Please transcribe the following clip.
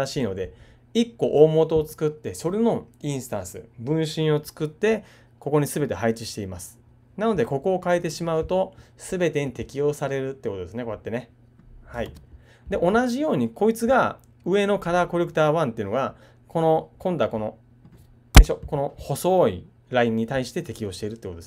らしいので、1個大元を作って、それのインスタンス、分身を作って、ここに全て配置しています。なので、ここを変えてしまうと、全てに適用されるってことですね、こうやってね。はい。で、同じように、こいつが、上のカラーコレクター1っていうのが、今度はこの細いラインに対して適用しているってことです。